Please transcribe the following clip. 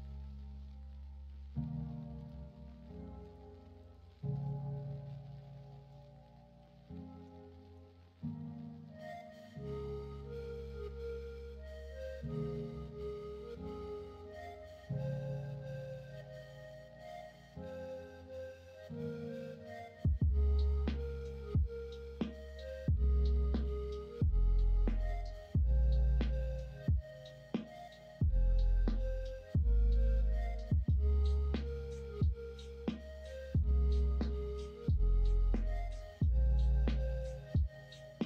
(no speech)